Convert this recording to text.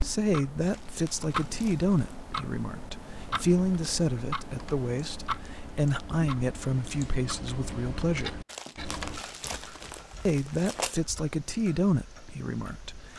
Say, that fits like a T, don't it? He remarked, feeling the set of it at the waist and eyeing it from a few paces with real pleasure. Hey, that fits like a T, don't it? He remarked,